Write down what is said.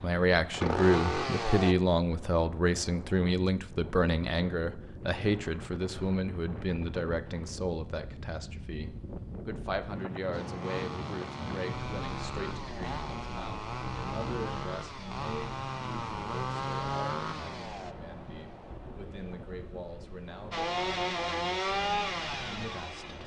My reaction grew, the pity long withheld racing through me, linked with a burning anger, a hatred for this woman who had been the directing soul of that catastrophe. A good 500 yards away, the route from Drake running straight to Greenfield's mouth. Another grasping humanity within the great walls were now